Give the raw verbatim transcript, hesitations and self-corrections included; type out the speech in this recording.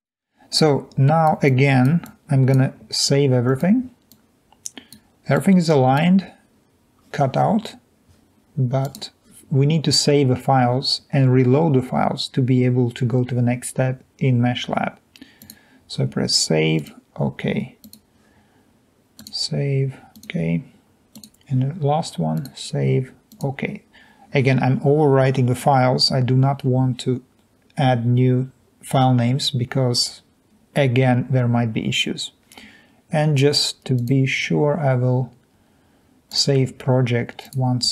So now again, I'm gonna save everything. Everything is aligned, cut out, but we need to save the files and reload the files to be able to go to the next step in MeshLab. So I press save, okay. Save, okay. And the last one, save, okay. Again, I'm overwriting the files. I do not want to add new file names because again, there might be issues. And just to be sure, I will save project once